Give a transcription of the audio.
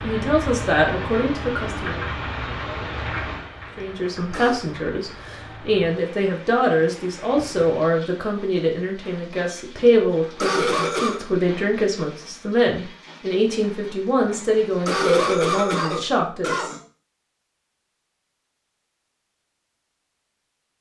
He tells us that, according to the custom of strangers and passengers, and if they have daughters, these also are of the company to entertain the guests at table with seats where they drink as much as the men. In 1851, steady-going clerk of the Mulligan was shocked at this.